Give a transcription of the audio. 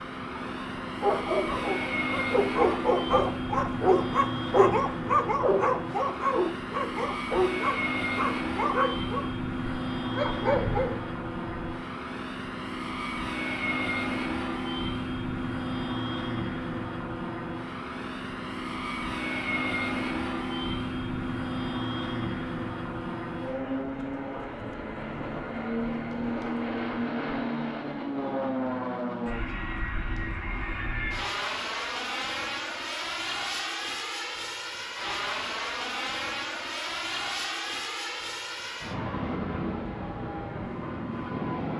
(no speech)